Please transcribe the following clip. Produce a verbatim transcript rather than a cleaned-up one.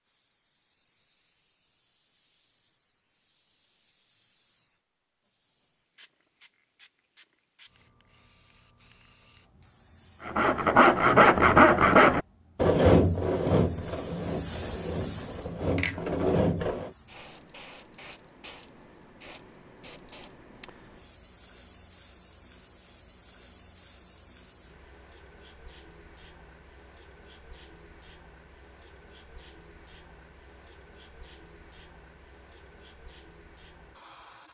(no speech)